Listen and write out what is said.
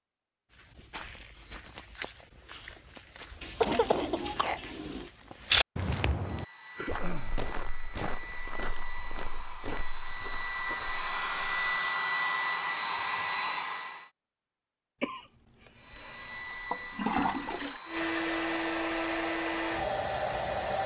(no speech)